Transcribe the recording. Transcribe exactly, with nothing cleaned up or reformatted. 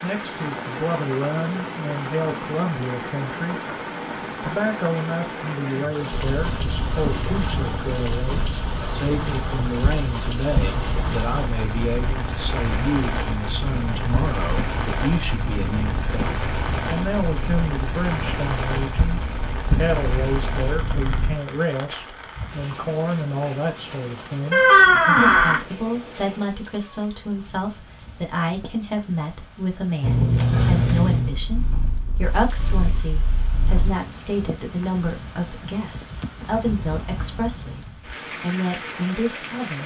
Next is the Blubber Run in Hail Columbia country. Tobacco enough can be raised there to support weekly railroad. Save me from the rain today, that I may be able to save you from the sun tomorrow, if you should be immune to it. And now we come to the Brimstone region. Cattle raised there where you can't rest, and corn and all that sort of thing. Is it possible, said Monte Cristo to himself, that I can have met with a man who has no ambition? Your Excellency has not stated the number of guests. Oven built expressly, and that in this oven